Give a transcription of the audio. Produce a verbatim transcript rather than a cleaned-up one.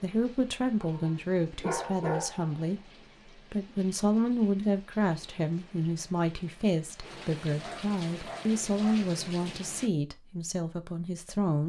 The hoopoe trembled and drooped his feathers humbly, but when Solomon would have crushed him in his mighty fist, the bird cried. Solomon was wont to seat himself upon his throne